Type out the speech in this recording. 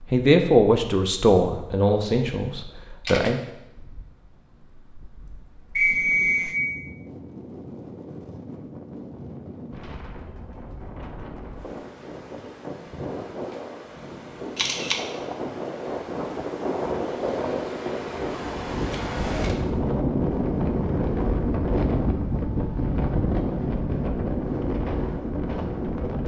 He therefore wished to restore, in all essentials, the